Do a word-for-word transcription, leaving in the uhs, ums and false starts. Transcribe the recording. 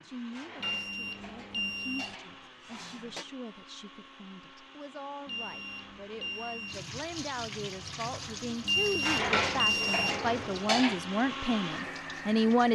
She knew that the street led from King Street, and she was sure that she could find it. It was all right, but it was the blamed alligator's fault for being too weak with fast to fight the ones as weren't paying, and he wanted